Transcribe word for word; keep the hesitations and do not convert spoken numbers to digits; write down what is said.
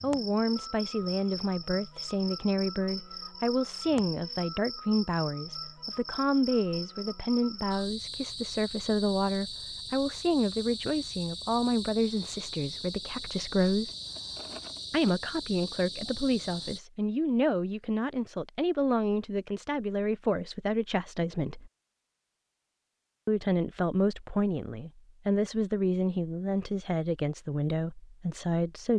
O warm, spicy land of my birth, sang the canary bird, I will sing of thy dark green bowers, of the calm bays where the pendant boughs kiss the surface of the water. I will sing of the rejoicing of all my brothers and sisters where the cactus grows. I am a copying clerk at the police office, and you know you cannot insult any belonging to the constabulary force without a chastisement. The lieutenant felt most poignantly, and this was the reason he leant his head against the window and sighed so